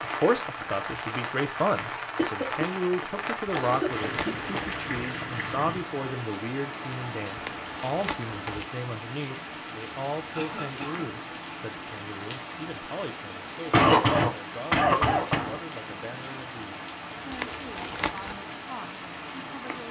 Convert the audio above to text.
Of course I thought this would be great fun. So the kangaroo took her to the rock where the 2 toothed trees and saw before them the weird seeming dance. All humans are the same underneath. They all kill kangaroos, said the kangaroo. Even Polychrome was so scared that her gauzy feathers fluttered like a banner in a breeze. There too, on this pond, you covered your